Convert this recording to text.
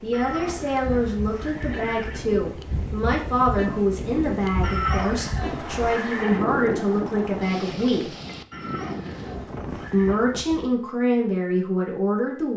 The other sailors looked at the bag too. My father, who was in the bag, of course, tried even harder to look like a bag of wheat. The merchant in Cranberry, who had ordered the